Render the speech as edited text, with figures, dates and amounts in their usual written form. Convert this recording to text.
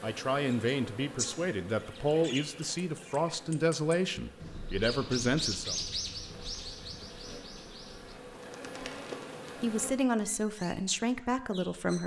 I try in vain to be persuaded that the pole is the seat of frost and desolation. It ever presents itself. He was sitting on a sofa and shrank back a little from her.